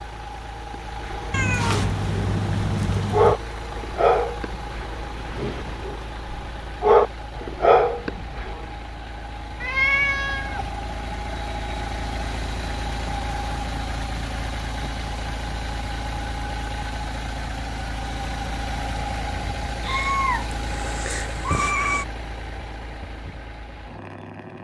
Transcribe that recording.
(no speech)